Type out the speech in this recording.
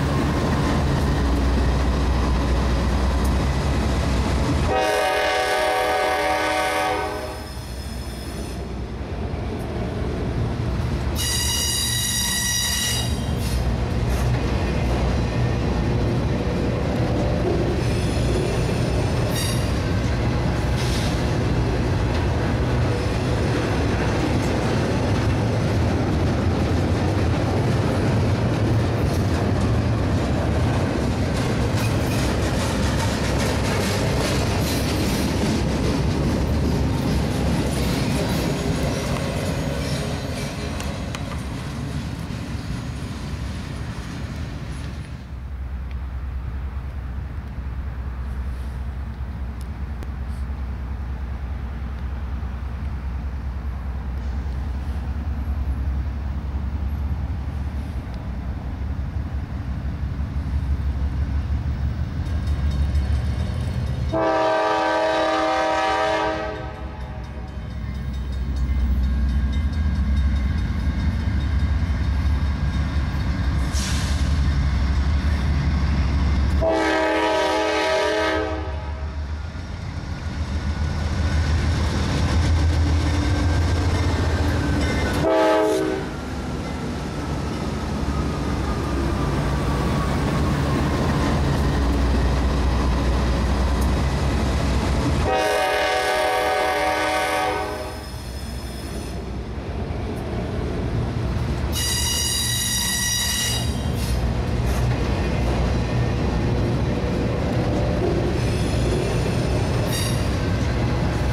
(no speech)